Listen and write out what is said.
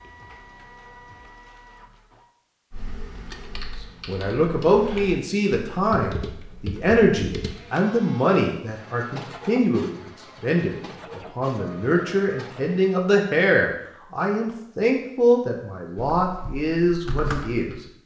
When I look about me and see the time, the energy, and the money that are continually expended upon the nurture and tending of the hair, I am thankful that my lot is what it is.